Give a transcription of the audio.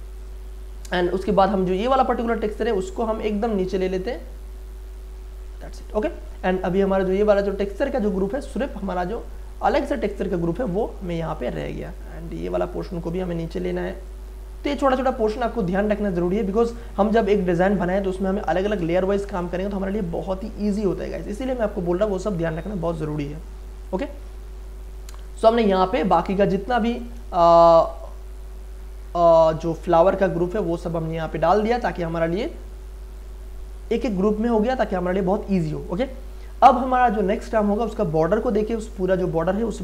And उसके बाद हम जो ये वाला पर्टिकुलर टेक्सचर है उसको हम एकदम नीचे ले लेते हैं, दैट्स इट। ओके, एंड अभी हमारा जो ये वाला जो टेक्सचर का जो ग्रुप है, सिर्फ हमारा जो अलग से टेक्सचर का ग्रुप है वो हमें यहाँ पे रह गया, एंड ये वाला पोर्शन को भी हमें नीचे लेना है। तो ये छोटा छोटा पोर्शन आपको ध्यान रखना जरूरी है, बिकॉज हम जब एक डिज़ाइन बनाएं तो उसमें हमें अलग अलग लेयर वाइज काम करेंगे तो हमारे लिए बहुत ही ईजी होता है गाइस, इसीलिए मैं आपको बोल रहा हूँ वो सब ध्यान रखना बहुत ज़रूरी है। ओके, सो हमने यहाँ पे बाकी का जितना भी जो फ्लावर का ग्रुप है वो सब हमने यहाँ पे डाल दिया, ताकि हमारा लिए एक एक ग्रुप में हो गया, ताकि हमारे लिए बहुत ईजी हो। ओके, अब हमारा जो नेक्स्ट काम होगा उसका बॉर्डर को देखिए, उस पूरा जो बॉर्डर है उस